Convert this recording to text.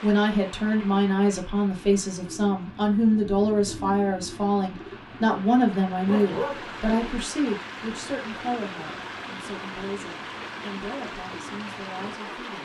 When I had turned mine eyes upon the faces of some, on whom the dolorous fire is falling, not one of them I knew, but I perceived which certain color had, and certain blazing, and thereupon it seems their eyes are feeding.